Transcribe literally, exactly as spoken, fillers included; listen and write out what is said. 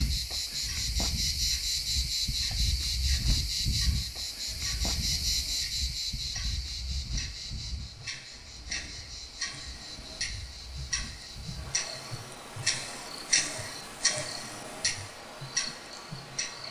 (no speech)